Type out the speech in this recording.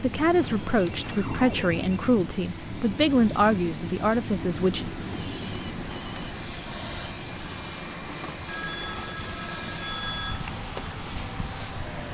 The cat is reproached with treachery and cruelty, but Bigland argues that the artifices which